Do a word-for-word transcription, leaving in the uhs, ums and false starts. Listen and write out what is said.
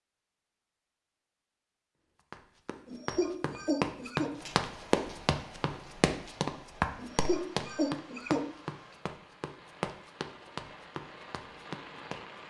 (no speech)